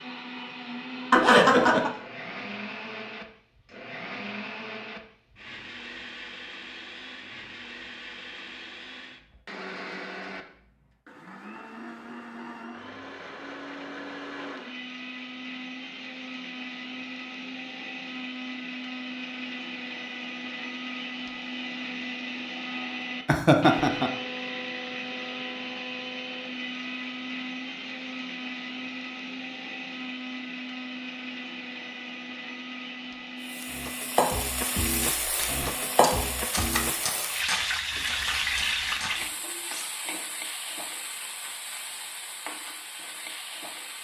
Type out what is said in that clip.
(no speech)